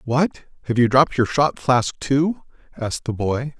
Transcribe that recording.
"What? Have you dropped your shot flask too?" asked the boy.